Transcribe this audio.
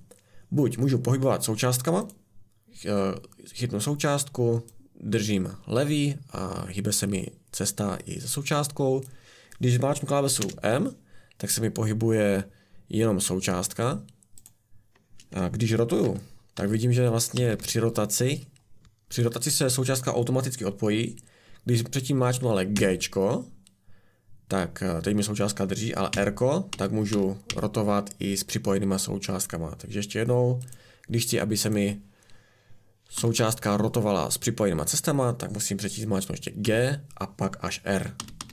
Buď můžu pohybovat součástkama, chytnu součástku, držím levý a hýbe se mi cesta i se součástkou. Když zmáčknu klávesu M, tak se mi pohybuje jenom součástka. A když rotuju, tak vidím, že vlastně při rotaci se součástka automaticky odpojí. Když předtím máčnu ale Gčko, tak teď mi součástka drží, ale Rko, tak můžu rotovat i s připojenýma součástkama. Takže ještě jednou, když chci, aby se mi součástka rotovala s připojenýma cestama, tak musím předtím zmáčknout ještě G a pak až R.